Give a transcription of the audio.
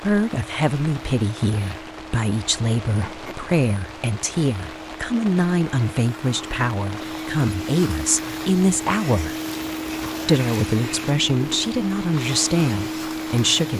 Bird of heavenly pity here, by each labor, prayer, and tear, come in thine unvanquished power, come and aid us in this hour. Did her with an expression she did not understand, and shook it